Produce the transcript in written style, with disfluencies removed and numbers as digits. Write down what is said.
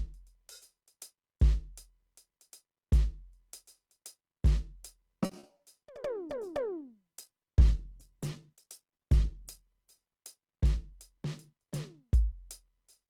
(no speech)